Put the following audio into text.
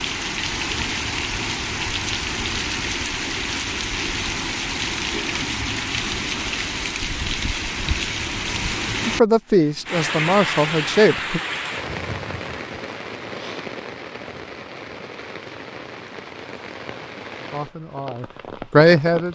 For the feast, as the marshal had shaped. Often are. Gray-headed